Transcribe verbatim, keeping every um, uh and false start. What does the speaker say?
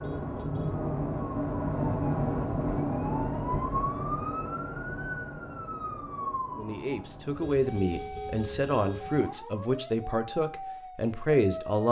When the apes took away the meat and set on fruits of which they partook and praised Allah.